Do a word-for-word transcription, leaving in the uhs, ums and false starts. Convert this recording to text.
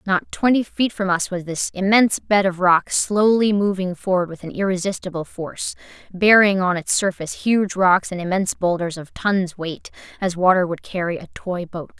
Not twenty feet from us was this immense bed of rock slowly moving forward with an irresistible force, bearing on its surface huge rocks and immense boulders of tons weight, as water would carry a toy boat.